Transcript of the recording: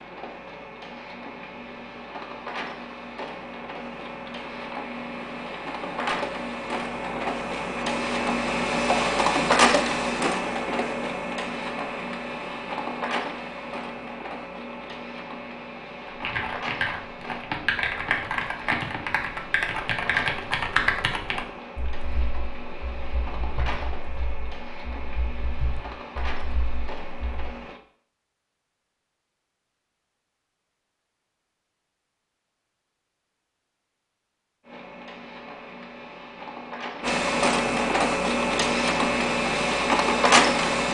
(no speech)